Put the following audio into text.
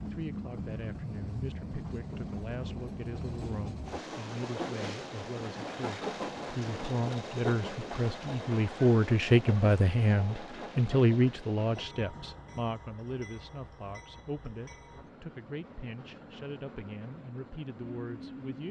3 o'clock that afternoon, Mr. Pickwick took a last look at his little room and made his way, as well as he could, through the throng of debtors who pressed eagerly forward to shake him by the hand, until he reached the lodge steps, knocked on the lid of his snuff-box, opened it, took a great pinch, shut it up again, and repeated the words, "With you?"